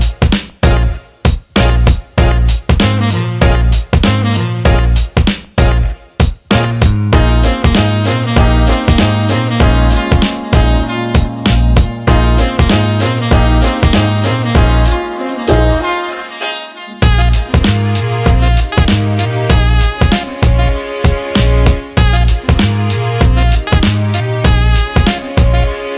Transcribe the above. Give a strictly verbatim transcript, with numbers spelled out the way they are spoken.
(no speech)